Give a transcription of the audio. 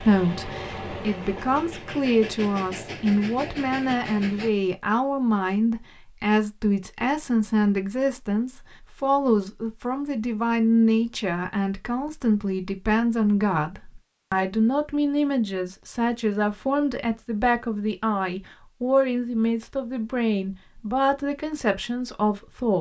Note: it becomes clear to us in what manner and way our mind, as to its essence and existence, follows from the Divine nature and constantly depends on God. I do not mean images such as are formed at the back of the eye, or in the midst of the brain, but the conceptions of thought.